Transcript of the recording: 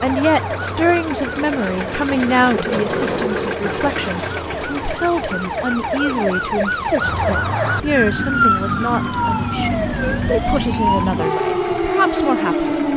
and yet stirrings of memory, coming now to the assistance of reflection, compelled him uneasily to insist that here something was not as it should be. Let me put it in another way, perhaps more happily.